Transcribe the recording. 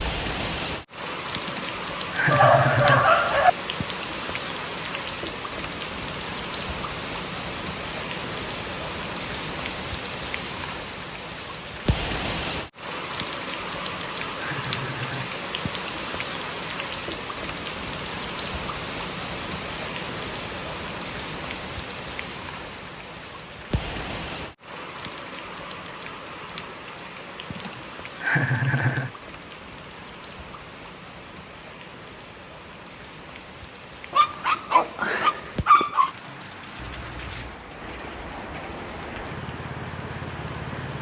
(no speech)